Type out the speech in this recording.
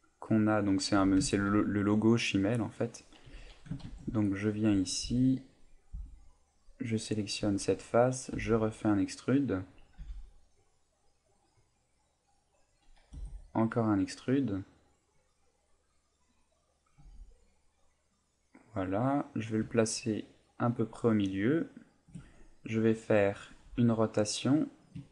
qu'on a, donc c'est le logo Shimel en fait. Donc je viens ici, je sélectionne cette face, je refais un extrude, encore un extrude, voilà, je vais le placer à peu près au milieu, je vais faire une rotation